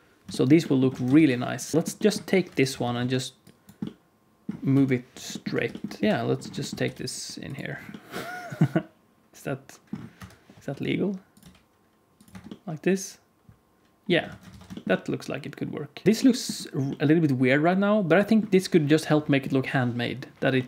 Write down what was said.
So these will look really nice. Let's just take this one and just move it straight. Yeah, let's just take this in here. Is that legal? Like this? Yeah, that looks like it could work. This looks a little bit weird right now, but I think this could just help make it look handmade. That it